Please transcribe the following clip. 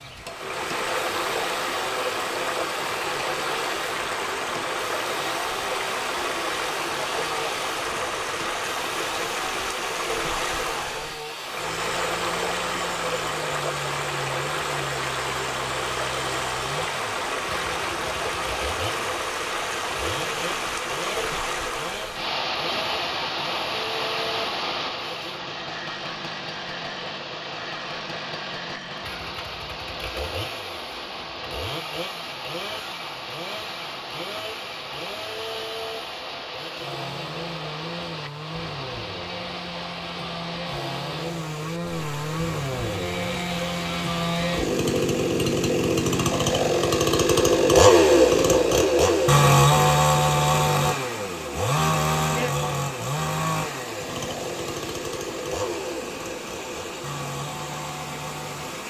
(no speech)